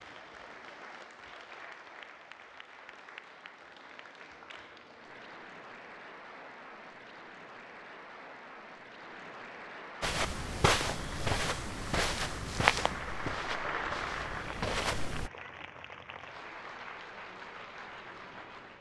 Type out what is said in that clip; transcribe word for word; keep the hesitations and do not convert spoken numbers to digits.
(no speech)